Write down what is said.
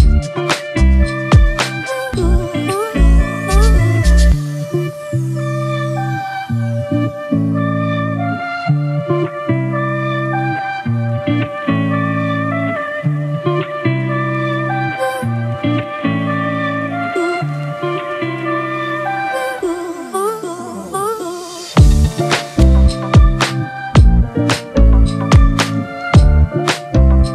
(no speech)